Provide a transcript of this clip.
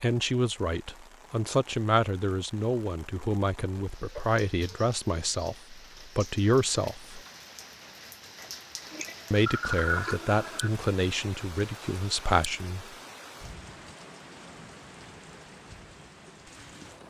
And she was right. On such a matter there is no one to whom I can with propriety address myself, but to yourself. I may declare that inclination to ridicule his passion